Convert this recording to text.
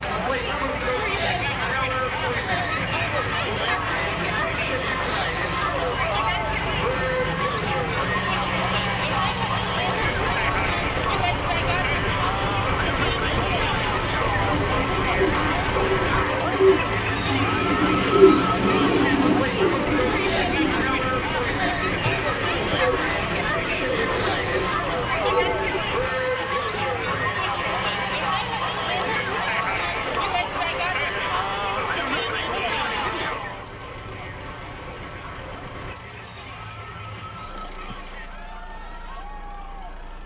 (no speech)